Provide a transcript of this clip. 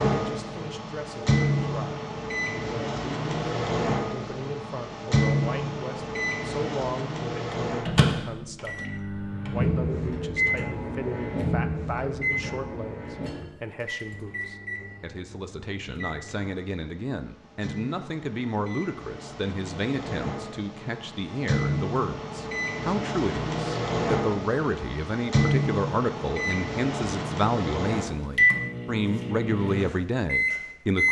Just finished dressing for the ride. Opening in front over a white western so long that it covered unstudded. White leather breeches tightly fitting the fat thighs of his short legs, and Hessian boots. At his solicitation, I sang it again and again, and nothing could be more ludicrous than his vain attempts to catch the air in the words. How true it is that the rarity of any particular article enhances its value amazingly. Cream regularly every day. In the